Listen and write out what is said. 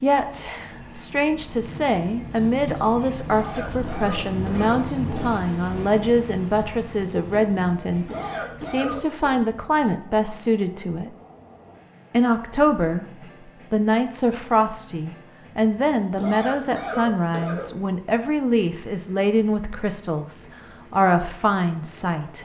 Yet, strange to say, amid all this Arctic repression the mountain pine on ledges and buttresses of Red Mountain seems to find the climate best suited to it. In October the nights are frosty, and then the meadows at sunrise, when every leaf is laden with crystals, are a fine sight.